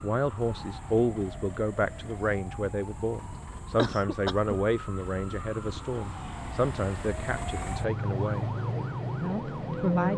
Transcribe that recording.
Wild horses always will go back to the range where they were born. Sometimes they run away from the range ahead of a storm. Sometimes they're captured and taken away. Well, provide